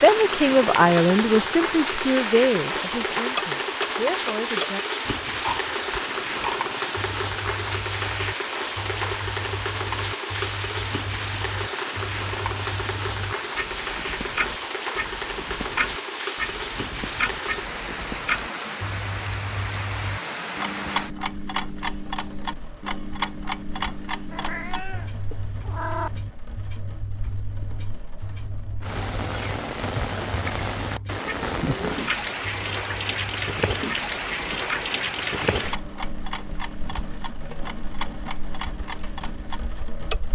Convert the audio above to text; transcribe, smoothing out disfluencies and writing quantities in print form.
Then the King of Ireland was simply purveyed of his answer. Therefore the judge